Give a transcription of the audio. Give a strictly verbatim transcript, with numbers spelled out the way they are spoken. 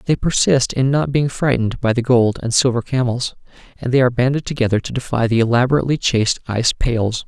They persist in not being frightened by the gold and silver camels, and they are banded together to defy the elaborately chased ice pails.